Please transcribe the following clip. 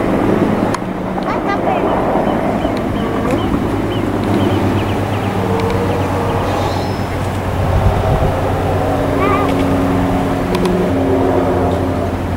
(no speech)